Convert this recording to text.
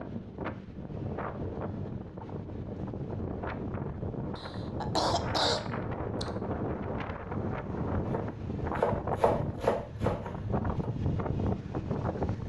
(no speech)